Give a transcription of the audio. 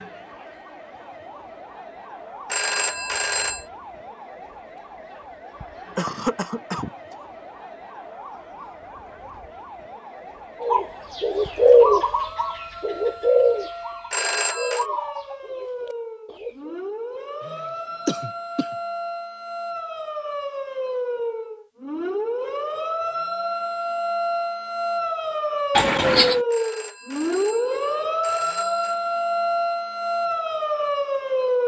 (no speech)